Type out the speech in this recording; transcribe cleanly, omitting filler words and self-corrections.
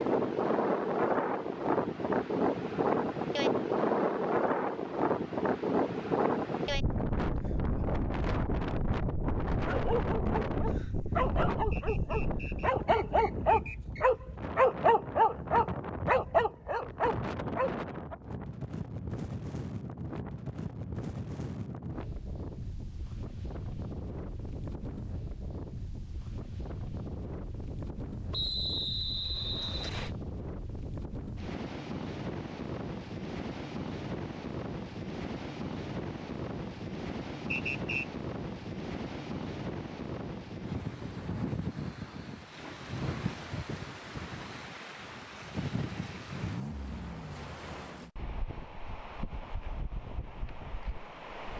(no speech)